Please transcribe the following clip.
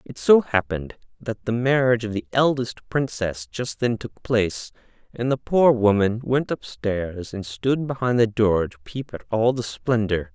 It so happened that the marriage of the eldest princess just then took place, and the poor woman went upstairs and stood behind the door to peep at all the splendor.